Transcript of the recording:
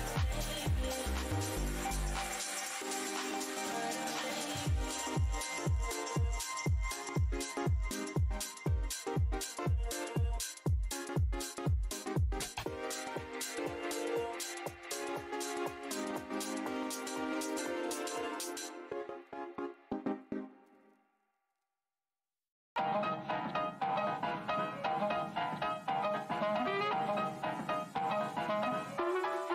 (no speech)